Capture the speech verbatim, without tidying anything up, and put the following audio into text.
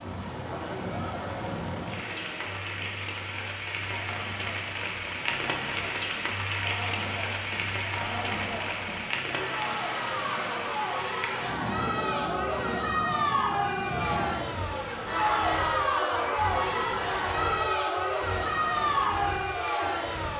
(no speech)